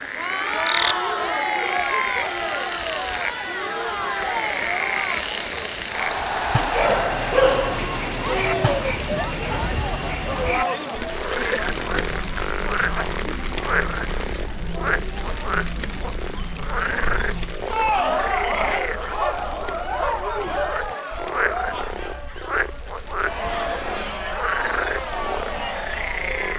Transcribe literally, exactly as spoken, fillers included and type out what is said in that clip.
(no speech)